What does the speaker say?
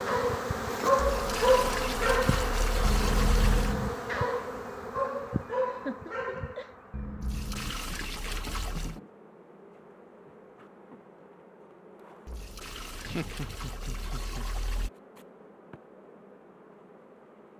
(no speech)